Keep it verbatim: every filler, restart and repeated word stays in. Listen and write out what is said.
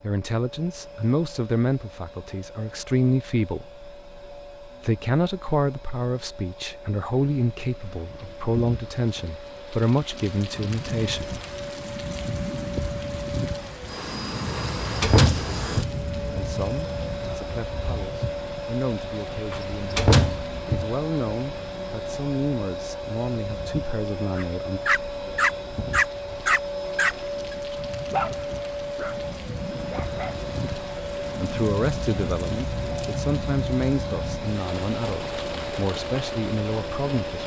Their intelligence and most of their mental faculties are extremely feeble. They cannot acquire the power of speech and are wholly incapable of prolonged attention, but are much given to imitation. And some, as a cleft palate, are known to be occasionally intelligent. It is well known that some lemurs normally have two pairs of mammae on and through arrested development, it sometimes remains thus in man or an adult, more especially in the lower prognathous